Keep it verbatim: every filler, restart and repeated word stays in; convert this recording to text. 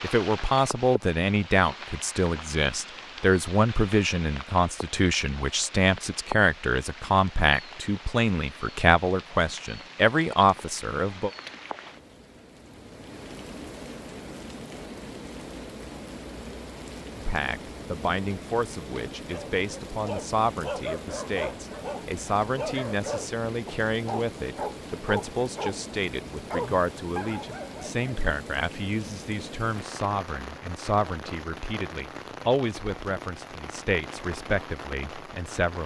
If it were possible that any doubt could still exist, there is one provision in the Constitution which stamps its character as a compact too plainly for cavil or question. Every officer of both pact, the binding force of which is based upon the sovereignty of the states, a sovereignty necessarily carrying with it the principles just stated with regard to allegiance. Same paragraph, he uses these terms sovereign and sovereignty repeatedly, always with reference to the states, respectively, and several